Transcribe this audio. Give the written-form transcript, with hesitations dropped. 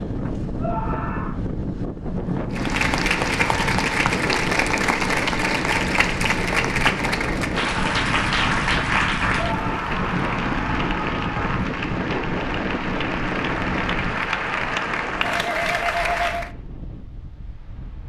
(no speech)